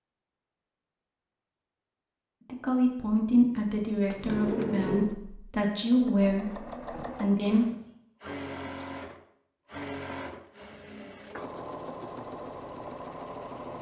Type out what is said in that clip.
Typically pointing at the director of the band that you were, and then